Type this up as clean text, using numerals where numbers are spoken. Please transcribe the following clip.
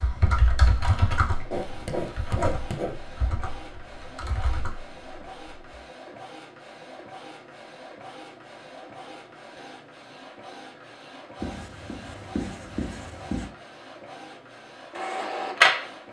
(no speech)